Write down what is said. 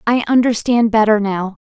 I understand better now.